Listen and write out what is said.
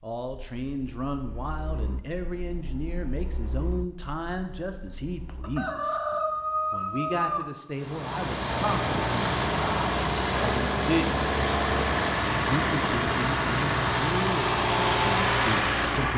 All trains run wild and every engineer makes his own time just as he pleases. When we got to the stable, I was confident that we could